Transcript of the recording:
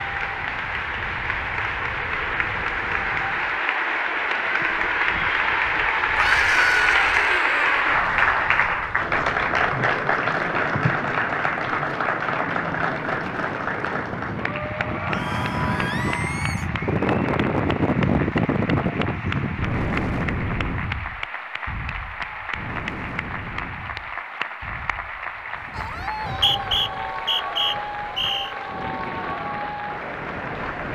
(no speech)